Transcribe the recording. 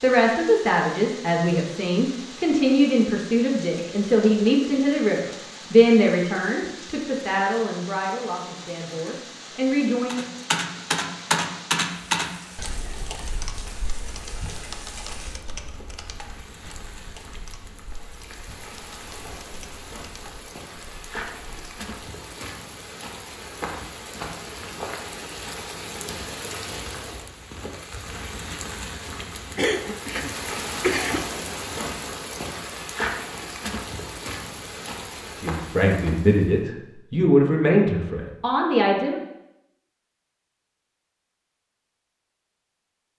The rest of the savages, as we have seen, continued in pursuit of Dick until he leaped into the river. Then they returned, took the saddle and bridle off his dead horse, and rejoined. Frankly admitted it, you would have remained her friend. On the item